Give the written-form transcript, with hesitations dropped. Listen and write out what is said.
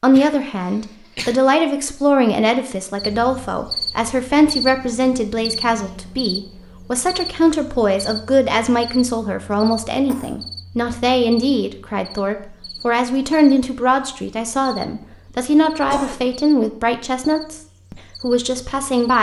On the other hand, the delight of exploring an edifice like Udolpho, as her fancy represented Blaise Castle to be, was such a counterpoise of good as might console her for almost anything. "Not they, indeed," cried Thorpe, "for as we turned into Broad Street I saw them. Does he not drive a phaeton with bright chestnuts?" Who was just passing by